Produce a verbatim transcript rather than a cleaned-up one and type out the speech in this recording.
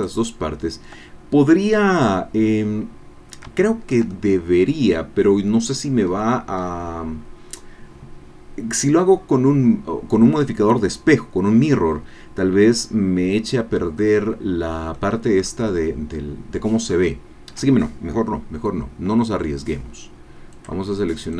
estas dos partes, podría, eh, creo que debería, pero no sé si me va a... Si lo hago con un, con un modificador de espejo, con un mirror, tal vez me eche a perder la parte esta de, de, de cómo se ve. Así que no, mejor no, mejor no, no nos arriesguemos. Vamos a seleccionar